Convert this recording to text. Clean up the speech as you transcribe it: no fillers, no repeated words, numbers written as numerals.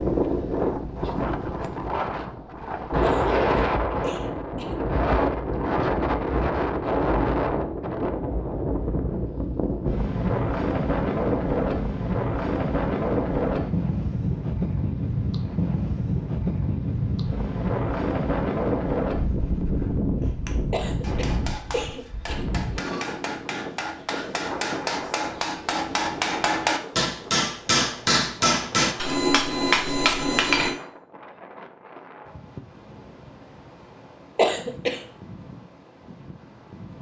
(no speech)